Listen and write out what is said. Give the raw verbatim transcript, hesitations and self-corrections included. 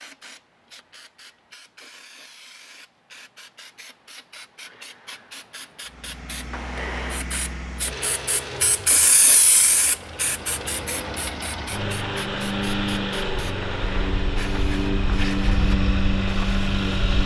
(no speech)